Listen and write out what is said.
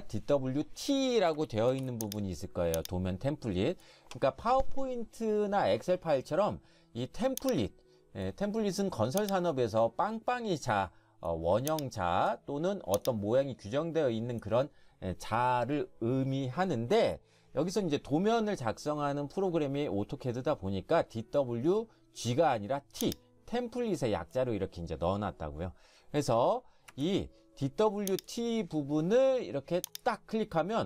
DWT라고 되어 있는 부분이 있을 거예요. 도면 템플릿. 그러니까 파워포인트나 엑셀 파일처럼 이 템플릿은 건설 산업에서 빵빵이 자, 원형 자 또는 어떤 모양이 규정되어 있는 그런 자를 의미하는데, 여기서 이제 도면을 작성하는 프로그램이 오토캐드다 보니까 DWG가 아니라 T, 템플릿의 약자로 이렇게 이제 넣어놨다고요. 그래서 이 DWT 부분을 이렇게 딱 클릭하면